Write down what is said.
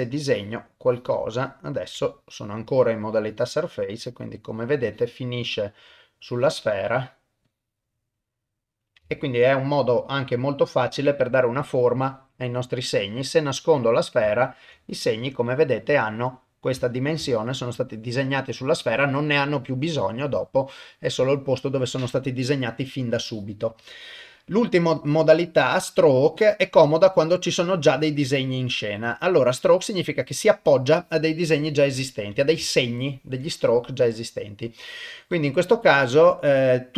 disegno qualcosa. Adesso sono ancora in modalità surface, quindi come vedete finisce sulla sfera, e quindi è un modo anche molto facile per dare una forma ai nostri segni. Se nascondo la sfera, i segni, come vedete, hanno questa dimensione, sono stati disegnati sulla sfera, non ne hanno più bisogno dopo, è solo il posto dove sono stati disegnati fin da subito. L'ultima modalità, stroke, è comoda quando ci sono già dei disegni in scena. Allora, stroke significa che si appoggia a dei disegni già esistenti, a dei segni, degli stroke già esistenti. Quindi in questo caso